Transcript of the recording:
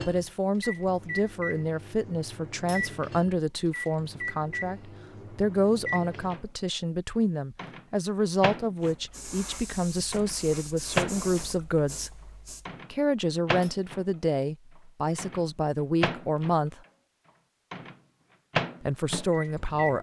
But as forms of wealth differ in their fitness for transfer under the two forms of contract, there goes on a competition between them, as a result of which each becomes associated with certain groups of goods. Carriages are rented for the day, bicycles by the week or month, and for storing the power